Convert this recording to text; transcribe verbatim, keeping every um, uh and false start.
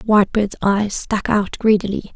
Whitebirds' eyes stuck out greedily.